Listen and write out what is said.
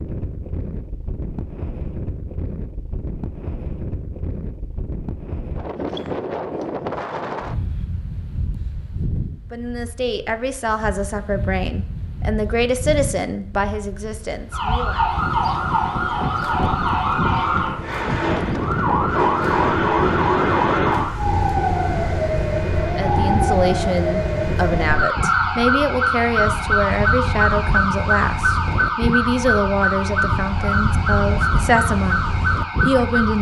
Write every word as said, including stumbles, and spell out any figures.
But in the state, every cell has a separate brain, and the greatest citizen, by his existence, at the installation of an abbot. Maybe it will carry us to where every shadow comes at last. Maybe these are the waters of the fountains of Sassamar. He opened in